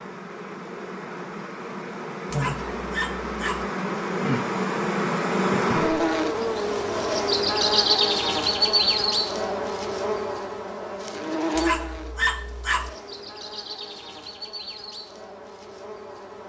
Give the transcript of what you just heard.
(no speech)